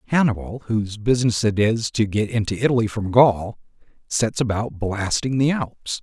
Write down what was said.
Hannibal, whose business it is to get into Italy from Gaul, sets about blasting the Alps.